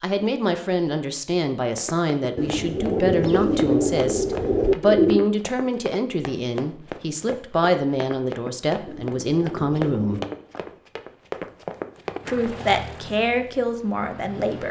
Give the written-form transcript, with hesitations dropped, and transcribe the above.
I had made my friend understand by a sign that we should do better not to insist, but being determined to enter the inn, he slipped by the man on the doorstep and was in the common room. Proof that care kills more than labor.